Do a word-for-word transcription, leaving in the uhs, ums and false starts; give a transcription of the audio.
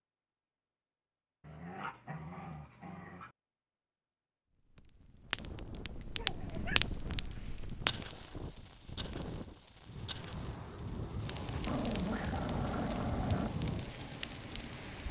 (no speech)